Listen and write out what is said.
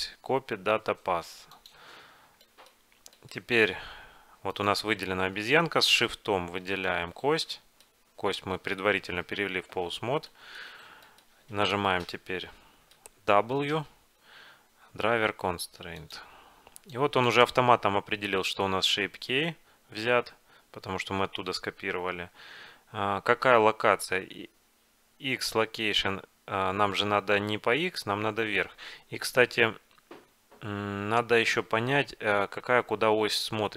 есть copy data path. Теперь вот у нас выделена обезьянка, с шифтом выделяем кость. Кость мы предварительно перевели в pose mode. Нажимаем теперь W, driver constraint. И вот он уже автоматом определил, что у нас shape key взят, потому что мы оттуда скопировали. Какая локация? X location. Нам же надо не по X, нам надо вверх. И, кстати, надо еще понять, какая куда ось смотрит.